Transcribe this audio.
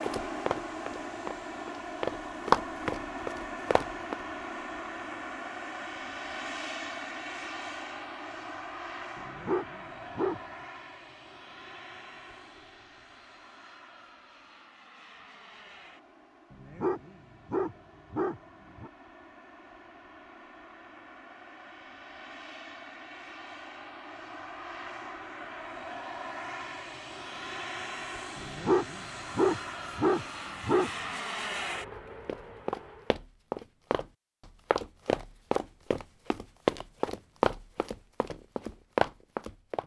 (no speech)